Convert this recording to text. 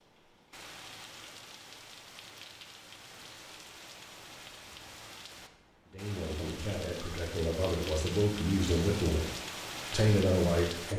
Daniel, when the cat had projecting above it, was the book used in ritual, tainted unlike